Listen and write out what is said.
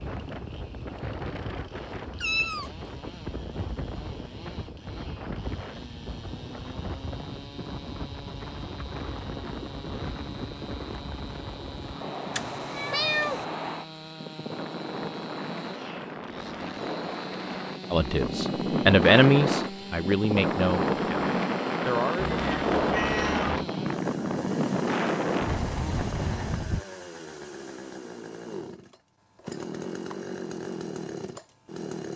Relatives, and of enemies I really make no account. There are